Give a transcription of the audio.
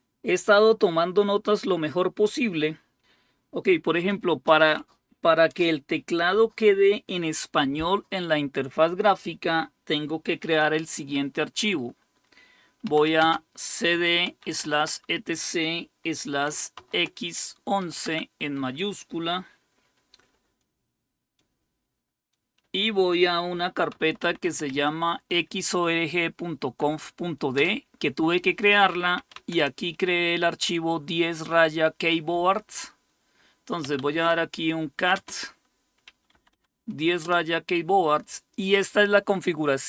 he estado tomando notas lo mejor posible. Ok, por ejemplo, para que el teclado quede en español en la interfaz gráfica, tengo que crear el siguiente archivo. Voy a cd/etc/x11 en mayúscula. Y voy a una carpeta que se llama xorg.conf.d, que tuve que crearla, y aquí creé el archivo 10-keyboards. Entonces voy a dar aquí un cat 10-keyboards, y esta es la configuración